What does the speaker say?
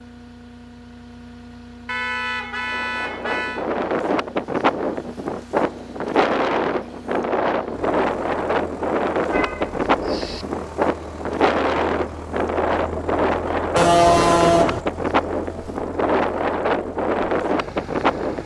(no speech)